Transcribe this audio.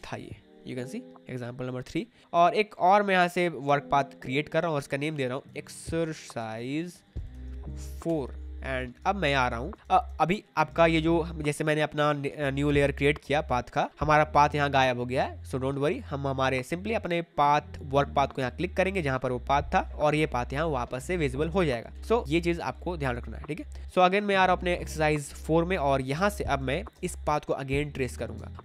था ये, you can see example number 3। और एक और मैं यहाँ से वर्क पाथ क्रिएट कर रहा हूँ और इसका नेम दे रहा हूँ एक्सरसाइज 4। एंड अब मैं आ रहा हूँ, अभी आपका ये जो जैसे मैंने अपना न्यू लेयर क्रिएट किया पाथ का, हमारा पाथ यहाँ गायब हो गया है। सो डोंट वरी, हम हमारे सिंपली अपने पाथ वर्क पाथ को यहाँ क्लिक करेंगे जहाँ पर वो पाथ था और ये पाथ यहाँ वापस से विजिबल हो जाएगा। सो ये चीज आपको ध्यान रखना है, ठीक है। सो अगेन मैं आ रहा हूँ अपने एक्सरसाइज 4 में और यहाँ से अब मैं इस पाथ को अगेन ट्रेस करूंगा